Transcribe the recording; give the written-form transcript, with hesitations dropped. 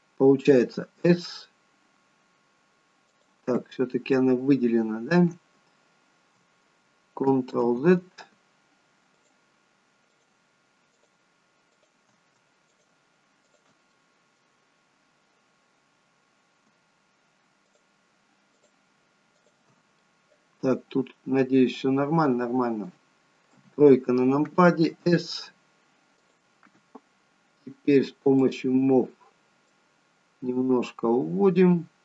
получается S. Так, все-таки она выделена, да? Ctrl-Z. Так, тут, надеюсь, все нормально. Тройка на нампаде, S. Теперь с помощью MOV немножко уводим.